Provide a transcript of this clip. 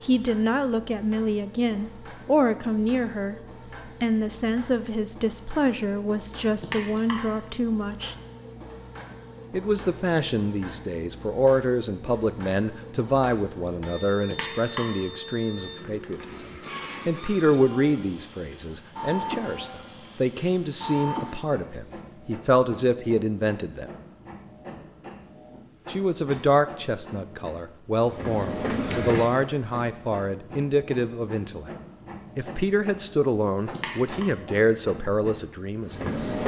He did not look at Milly again, or come near her, and the sense of his displeasure was just the one drop too much. It was the fashion these days for orators and public men to vie with one another in expressing the extremes of patriotism, and Peter would read these phrases and cherish them. They came to seem a part of him. He felt as if he had invented them. She was of a dark chestnut color, well-formed, with a large and high forehead, indicative of intellect. If Peter had stood alone, would he have dared so perilous a dream as this?